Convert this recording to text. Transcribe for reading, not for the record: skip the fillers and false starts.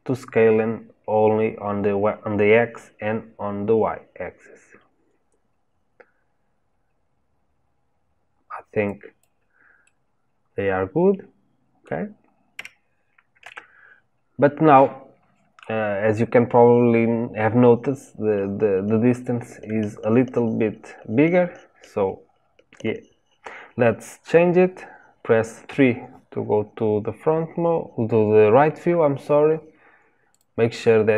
to scaling only on the X and on the Y axis. I think they are good. Okay, but now as you can probably have noticed, the distance is a little bit bigger, so yeah, let's change it. Press 3 to go to the front mode, to the right view, I'm sorry. Make sure that